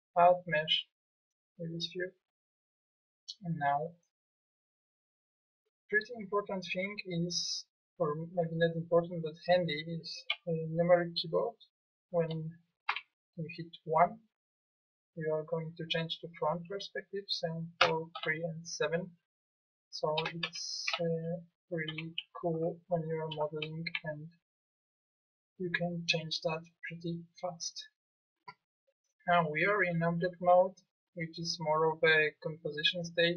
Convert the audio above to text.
half mesh with this view. And now, pretty important thing is, or maybe not important but handy, is a numeric keyboard. When you hit 1, you are going to change to front perspectives, and 4, 3, and 7. So it's really cool when you are modeling, and you can change that pretty fast. Now we are in object mode, which is more of a composition state.